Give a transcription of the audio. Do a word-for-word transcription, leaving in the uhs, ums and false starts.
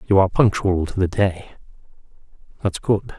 You are punctual to the day. That's good.